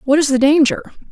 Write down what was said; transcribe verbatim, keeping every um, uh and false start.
What is the danger?